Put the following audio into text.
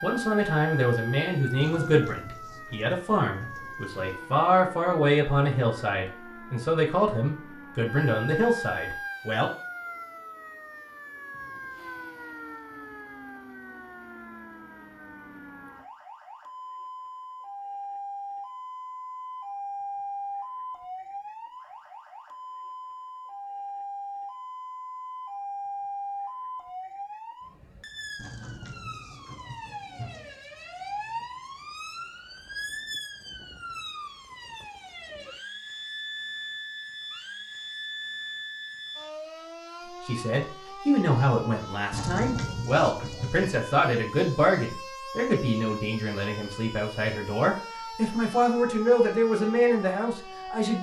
Once upon a time, there was a man whose name was Gudbrand. He had a farm, which lay far, far away upon a hillside, and so they called him Gudbrand on the Hillside. Well, she said, "You know how it went last time?" Well, the princess thought it a good bargain. There could be no danger in letting him sleep outside her door. If my father were to know that there was a man in the house, I should